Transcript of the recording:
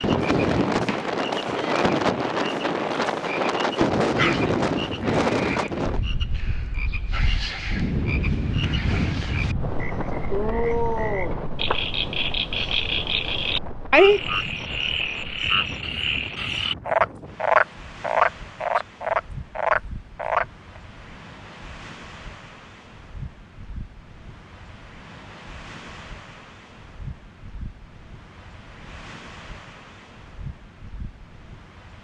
(no speech)